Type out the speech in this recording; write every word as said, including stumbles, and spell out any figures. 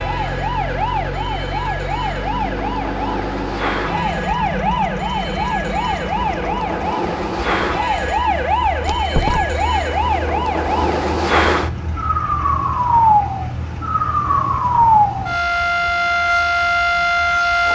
(no speech)